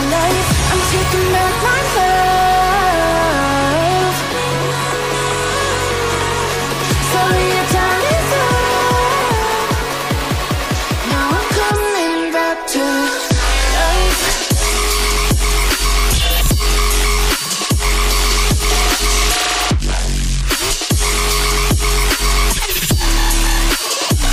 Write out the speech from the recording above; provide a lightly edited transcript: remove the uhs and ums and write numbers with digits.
I'm taking back my love. Sorry, your time is up. Now I'm coming back to life.